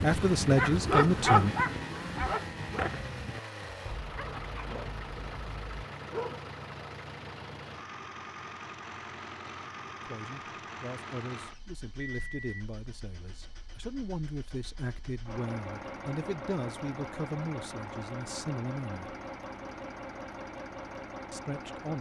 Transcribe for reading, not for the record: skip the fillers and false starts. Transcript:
After the sledges came the turnip. Glass bottles were simply lifted in by the sailors. I shouldn't wonder if this acted well, and if it does, we will cover more sledges in a similar manner. Stretched on